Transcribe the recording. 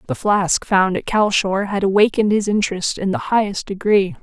The flask found at Calshor had awakened his interest in the highest degree.